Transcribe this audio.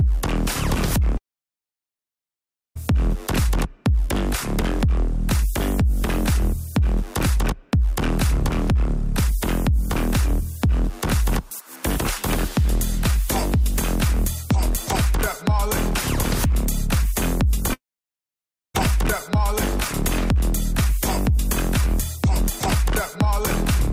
(no speech)